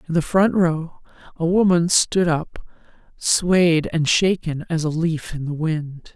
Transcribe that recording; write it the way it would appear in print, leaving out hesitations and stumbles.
In the front row, a woman stood up, swayed and shaken as a leaf in the wind.